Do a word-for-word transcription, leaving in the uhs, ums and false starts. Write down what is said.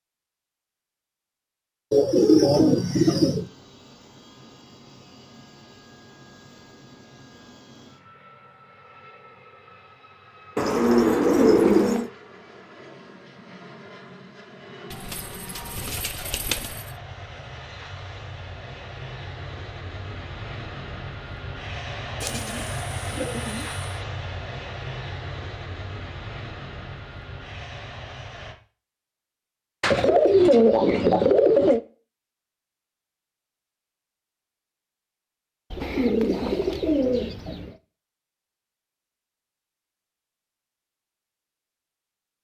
(no speech)